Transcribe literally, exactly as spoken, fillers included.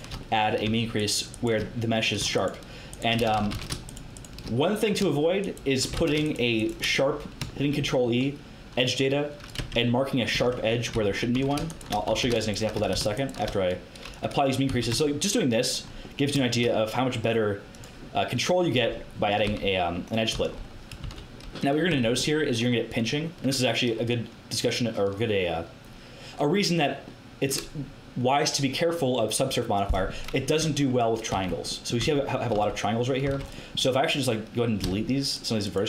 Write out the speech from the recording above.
add a mean crease where the mesh is sharp. And um, one thing to avoid is putting a sharp, hitting Control E, edge data, and marking a sharp edge where there shouldn't be one. I'll, I'll show you guys an example of that in a second after I apply these mean creases. So just doing this gives you an idea of how much better uh, control you get by adding a, um, an edge split. Now what you're going to notice here is you're going to get pinching, and this is actually a good discussion, or a good a, uh, a reason that it's wise to be careful of subsurf modifier. It doesn't do well with triangles. So we see have, have a lot of triangles right here. So if I actually just like go ahead and delete these, some of these vertices,